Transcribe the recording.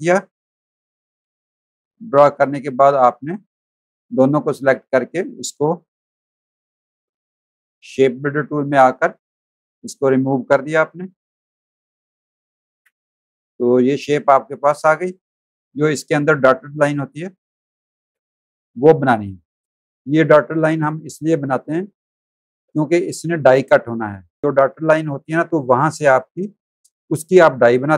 किया। ड्रॉ करने के बाद आपने दोनों को सिलेक्ट करके इसको शेप बिल्डर टूल में आकर इसको रिमूव कर दिया आपने, तो ये शेप आपके पास आ गई। जो इसके अंदर डॉटेड लाइन होती है वो बनानी है। ये डॉटेड लाइन हम इसलिए बनाते हैं क्योंकि इसने डाई कट होना है। जो डॉटेड लाइन होती है ना, तो वहां से उसकी आप डाई बनाते